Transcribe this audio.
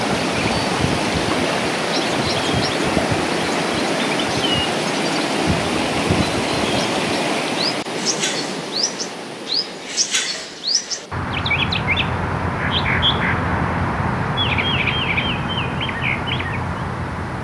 (no speech)